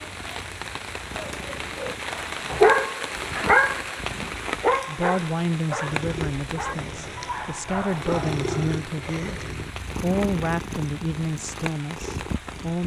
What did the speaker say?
Broad windings of the river in the distance, the scattered buildings near to view, all wrapped in the evening stillness, all